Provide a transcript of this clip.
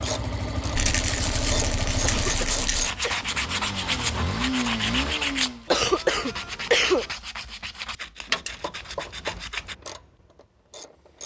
(no speech)